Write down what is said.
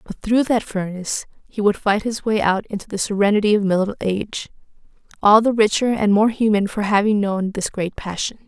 But through that furnace, he would fight his way out into the serenity of middle age, all the richer and more human for having known this great passion.